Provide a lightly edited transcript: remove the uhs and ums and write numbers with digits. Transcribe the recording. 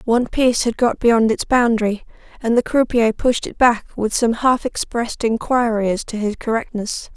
One piece had got beyond its boundary, and the croupier pushed it back with some half-expressed inquiry as to his correctness.